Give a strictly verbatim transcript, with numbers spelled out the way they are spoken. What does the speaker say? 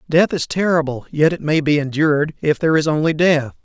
Death is terrible, yet it may be endured if there is only death.